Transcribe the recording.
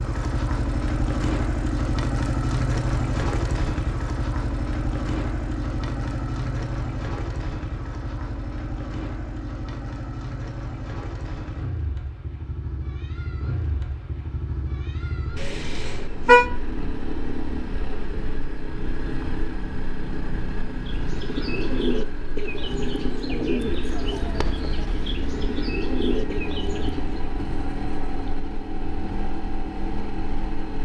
(no speech)